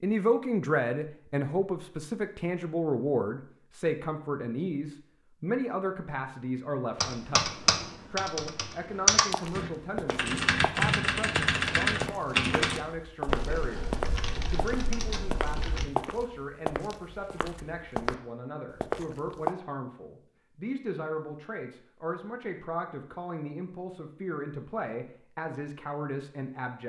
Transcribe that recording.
In evoking dread and hope of specific tangible reward, say comfort and ease, many other capacities are left untouched. Travel, economic and commercial tendencies have expressed gone far to break down external barriers, to bring peoples and classes into closer and more perceptible connection with one another, to avert what is harmful. These desirable traits are as much a product of calling the impulse of fear into play as is cowardice and abject